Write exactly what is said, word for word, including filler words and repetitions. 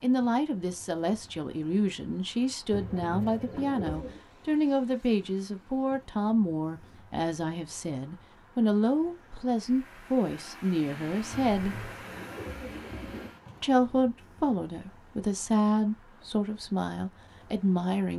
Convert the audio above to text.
In the light of this celestial illusion, she stood now by the piano, turning over the pages of poor Tom Moore, as I have said, when a low, pleasant voice near her said. Chelwood followed her with a sad sort of smile, admiring